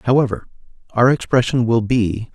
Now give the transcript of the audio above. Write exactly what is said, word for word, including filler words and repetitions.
However, our expression will be